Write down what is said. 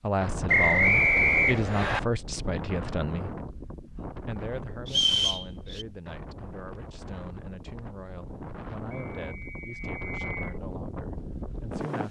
Alas, said Balin, it is not the first despite he hath done me. And there the hermit Balin buried the knight under a rich stone in a tomb royal. When I am dead, these tapers shall burn no longer. And soon after